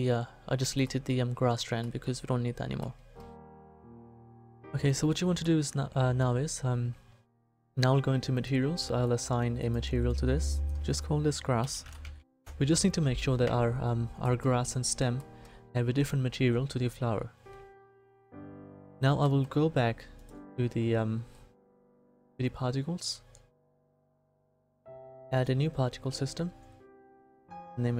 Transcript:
Yeah, I just deleted the grass strand because we don't need that anymore. Okay, so what you want to do is now we'll go into materials. I'll assign a material to this. Just call this grass. We just need to make sure that our grass and stem have a different material to the flower. Now I will go back to the particles, add a new particle system, name